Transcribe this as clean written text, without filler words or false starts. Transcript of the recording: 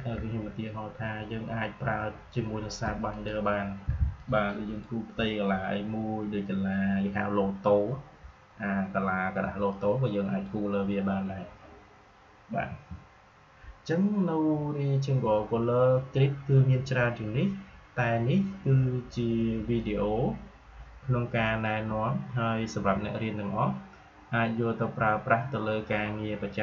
nhưng mà tiền họ tha dân ai pra chỉ mua được xa bàn đưa bàn bà thì dân khu tây lại mua được là hào lô tố cả là cả lô tố và dân ai khu lơ về bàn này bạn chấm nâu đi trên gò của lơ clip từ miền tra trường nít tài nít từ chỉ video nông ca này nó hơi sập nè riêng đừng ó ai vô tập pra từ lơ ca nghe và